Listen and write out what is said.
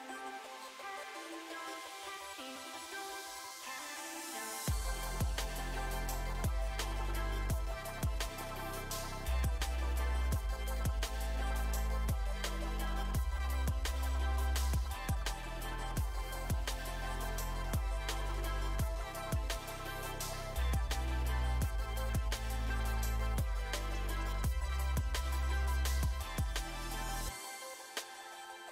(no speech)